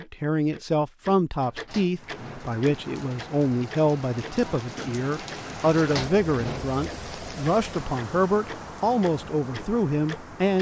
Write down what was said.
tearing itself from Top's teeth, by which it was only held by the tip of its ear, uttered a vigorous grunt, rushed upon Herbert, almost overthrew him, and